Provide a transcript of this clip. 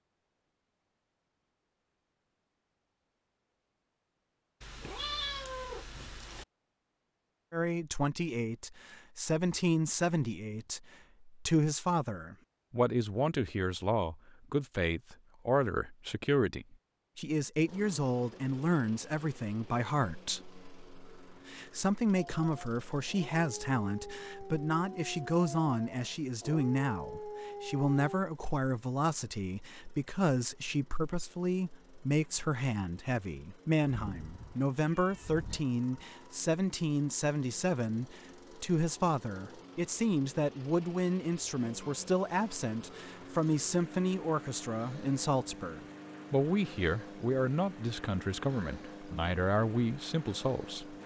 February 28, 1778, to his father. What is one to hear's law, good faith, order, security? He is 8 years old and learns everything by heart. Something may come of her, for she has talent, but not if she goes on as she is doing now. She will never acquire velocity because she purposefully makes her hand heavy. Mannheim, November 13, 1777, to his father. It seems that woodwind instruments were still absent from the symphony orchestra in Salzburg. But we are not this country's government, neither are we simple souls.